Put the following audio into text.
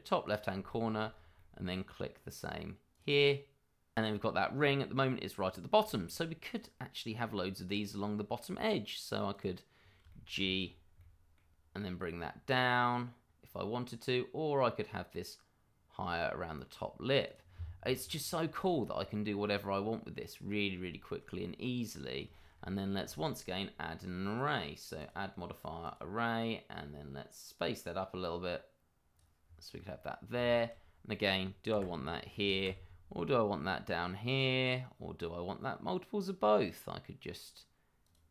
top left-hand corner, and then click the same here. And then we've got that ring. At the moment, it's right at the bottom. So we could actually have loads of these along the bottom edge. So I could G and then bring that down if I wanted to, or I could have this higher around the top lip. It's just so cool that I can do whatever I want with this really, really quickly and easily. And then let's once again add an array. So add modifier array, and then let's space that up a little bit. So we could have that there. And again, do I want that here? Or do I want that down here? Or do I want that multiples of both? I could just